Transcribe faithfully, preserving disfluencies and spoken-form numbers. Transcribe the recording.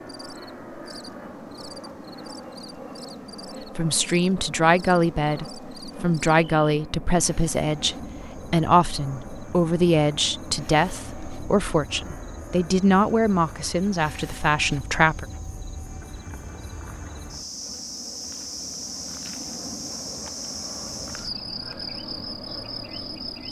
From stream to dry gully bed, from dry gully to precipice edge, and often over the edge to death or fortune. They did not wear moccasins after the fashion of trapper.